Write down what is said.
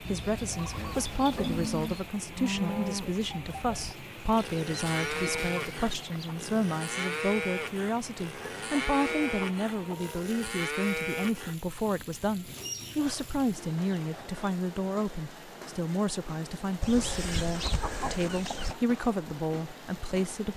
His reticence was partly the result of a constitutional indisposition to fuss, partly a desire to be spared the questions and surmises of vulgar curiosity, and partly that he never really believed he was going to be anything before it was done. He was surprised in nearing it to find the door open, still more surprised to find Pelisse sitting there. At the table, he recovered the bowl and placed it